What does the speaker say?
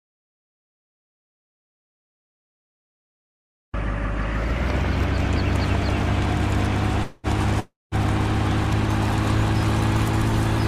(no speech)